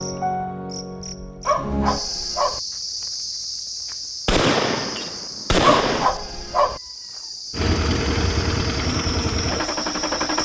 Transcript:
(no speech)